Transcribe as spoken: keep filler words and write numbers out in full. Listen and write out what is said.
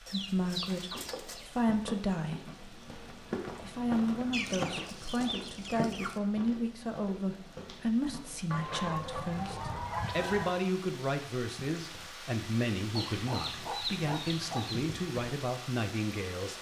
And Margaret, if I am to die, if I am one of those appointed to die before many weeks are over, I must see my child first. Everybody who could write verses, and many who could not, began instantly to write about nightingales,